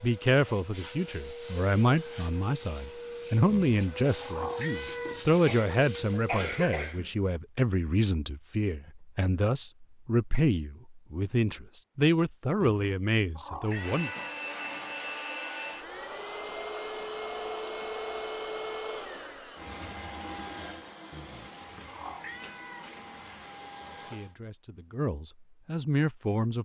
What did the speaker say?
Be careful for the future, or I might, on my side, and only in jest like you, throw at your head some repartee which you have every reason to fear, and thus repay you with interest." They were thoroughly amazed at the wonder. He addressed to the girls as mere forms of